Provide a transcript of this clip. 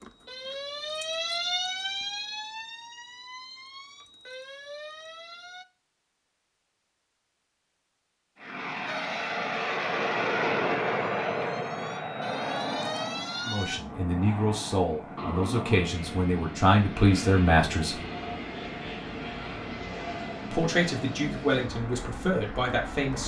In the Negro's soul on those occasions when they were trying to please their masters. Portrait of the Duke of Wellington was preferred by that famous